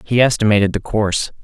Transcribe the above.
He estimated the course.